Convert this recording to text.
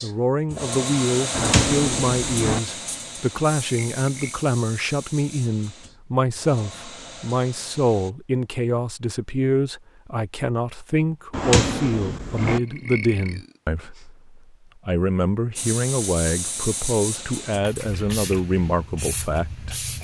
The roaring of the wheel had filled my ears. The clashing and the clamor shut me in. Myself, my soul, in chaos disappears. I cannot think or feel amid the din. I remember hearing a wag propose to add as another remarkable fact